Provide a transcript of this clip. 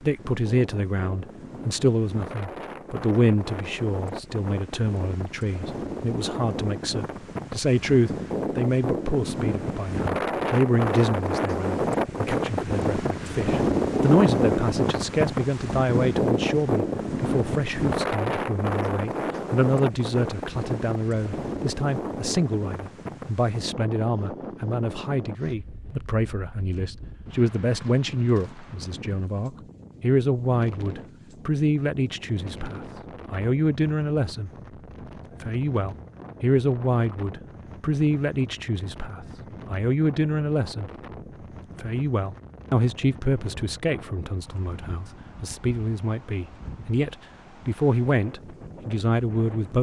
Dick put his ear to the ground, and still there was nothing, but the wind, to be sure, still made a turmoil in the trees, and it was hard to make certain. To say truth, they made but poor speed of it by now, labouring dismally as they ran, and catching for their breath like fish. The noise of their passage had scarce begun to die away towards Shoreby, before fresh hoofs came up to him in the way, and another deserter clattered down the road, this time a single rider, and by his splendid armour, a man of high degree. But pray for her, an ye list. She was the best wench in Europe, was this Joan of Arc. Here is a wide wood. Prithee, let each choose his path. I owe you a dinner and a lesson. Fare ye well. Here is a wide wood. Prithee, let each choose his path. I owe you a dinner and a lesson. Fare ye well. Now his chief purpose to escape from Tunstall Moat House, as speedily as might be, and yet, before he went, he desired a word with both